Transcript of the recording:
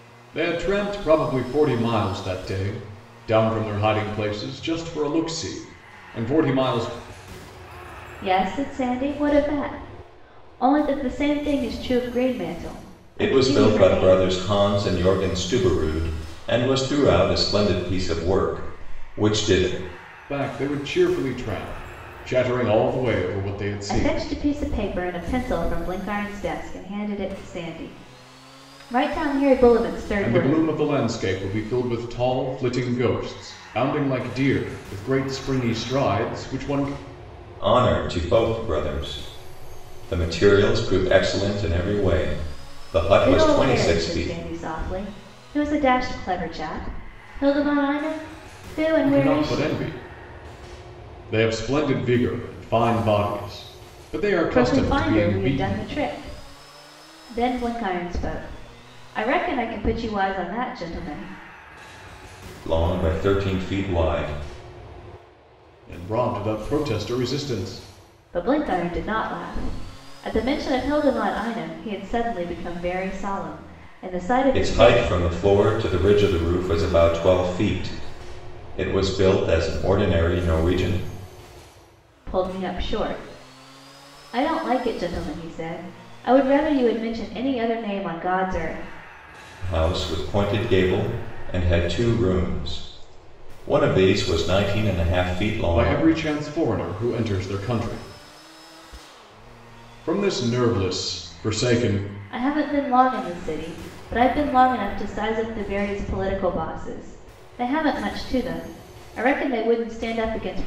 They had tramped probably 40 miles that day, down from their hiding places just for a look-see, and 40 miles... Yes, said Sandy, what of that? Only that the same thing is true of Greenmantle. It was built by brothers Hans and Jorgen Stubberud, and was throughout a splendid piece of work, which did it. Back, they would cheerfully tramp, chattering all the way over what they had seen. I fetched a piece of paper and a pencil from Blenkiron's desk and handed it to Sandy. Write down Harry Bullivant's third word. And the gloom of the landscape will be filled with tall, flitting ghosts, bounding like deer, with great springy strides, which one... Honor to both brothers. The materials proved excellent in every way. The hut was 26 feet. Sandy softly. He was a dashed clever chap. Hilda von Eyman, Boo, and where is she? Not but envy. They have splendid vigor and fine bodies, but they are accustomed to being beaten. Done the trick. Then Blenkiron spoke. I reckon I can put you wise on that, gentlemen. Long by 13 feet wide. And broad without protest or resistance. But Blenkiron did not laugh. At the mention of Hilda von Eyman, he had suddenly become very solemn, and the sight of its height from the floor to the ridge of the roof was about 12 feet. It was built as an ordinary Norwegian. Pulled me up short. I don't like it, gentlemen, he said. I would rather you had mentioned any other name on God's earth. House with pointed gable and had 2 rooms. One of these was 19.5 feet long. By every chance foreigner who enters their country. From this nerveless, forsaken... I haven't been long in the city, but I've been long enough to size up the various political bosses. They haven't much to them. I reckon they wouldn't stand up against